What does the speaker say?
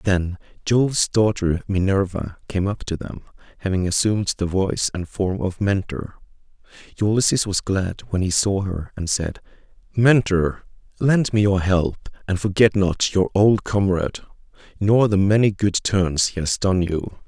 Then Jove's daughter Minerva came up to them, having assumed the voice and form of Mentor. Ulysses was glad when he saw her and said, "Mentor, lend me your help, and forget not your old comrade, nor the many good turns he has done you."